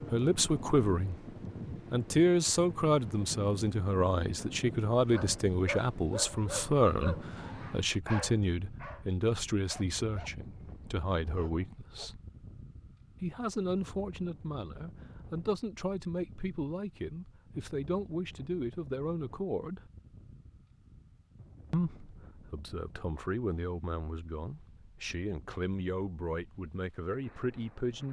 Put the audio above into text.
Her lips were quivering, and tears so crowded themselves into her eyes that she could hardly distinguish apples from fern as she continued industriously searching to hide her weakness. He has an unfortunate manner, and doesn't try to make people like him if they don't wish to do it of their own accord. Observed Humphrey when the old man was gone. She and Clym Yeobright would make a very pretty pigeon